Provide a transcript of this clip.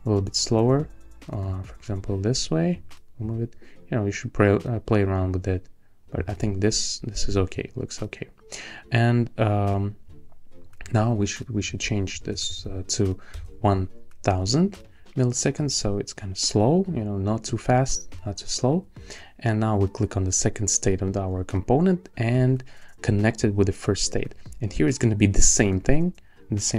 a little bit slower, for example this way, we'll move it. You know, you should play around with it, but I think this is okay, looks okay. And now we should change this to 1000 milliseconds, so it's kind of slow, you know, not too fast, not too slow. And now we click on the second state of our component and connect it with the first state, and here it's going to be the same thing, the same